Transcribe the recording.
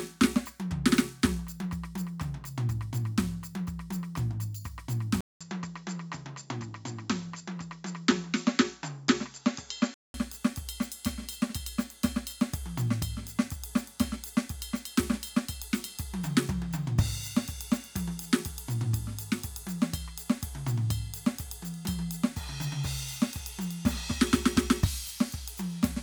(no speech)